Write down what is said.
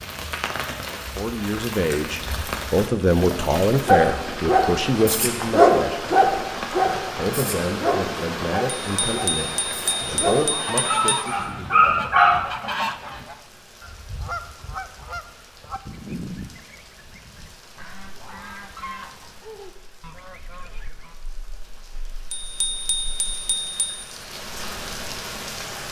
40 years of age. Both of them were tall and fair, with bushy whiskers and mustache. Both of them were phlegmatic and temperament, and both much swifter to the